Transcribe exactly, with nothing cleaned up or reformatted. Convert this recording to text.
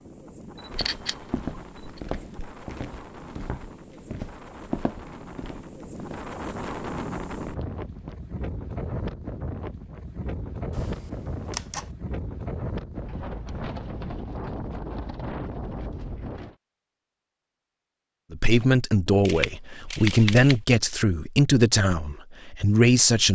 The pavement and doorway, we can then get through into the town and raise such